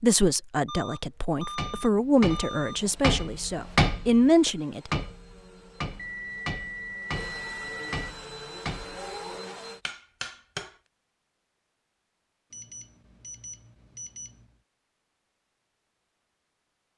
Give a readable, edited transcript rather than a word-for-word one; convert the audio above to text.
This was a delicate point for a woman to urge, especially so. In mentioning it,